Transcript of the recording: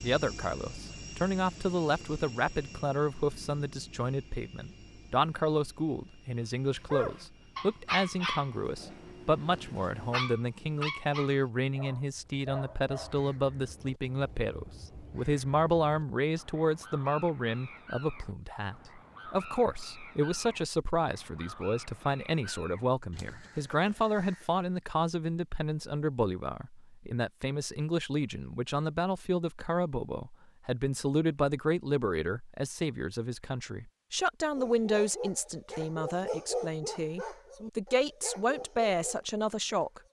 The other Carlos, turning off to the left with a rapid clatter of hoofs on the disjointed pavement. Don Carlos Gould, in his English clothes, looked as incongruous, but much more at home than the kingly cavalier reining in his steed on the pedestal above the sleeping leperos, with his marble arm raised towards the marble rim of a plumed hat. Of course, it was such a surprise for these boys to find any sort of welcome here. His grandfather had fought in the cause of independence under Bolivar, in that famous English legion which on the battlefield of Carabobo had been saluted by the great liberator as saviors of his country. "Shut down the windows instantly, Mother," explained he. "The gates won't bear such another shock."